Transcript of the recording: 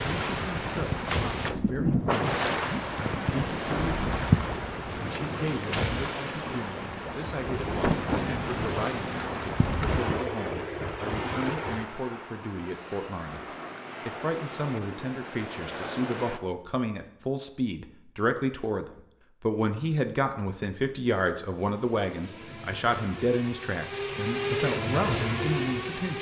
Beautifully so, it's very funny. And she gave it a look at the green. This I did at once, and with the writing I returned and reported for Dewey at Fort Larned. It frightened some of the tender creatures to see the buffalo coming at full speed directly toward them. But when he had gotten within 50 yards of one of the wagons, I shot him dead in his tracks, and without rousing anyone's attention.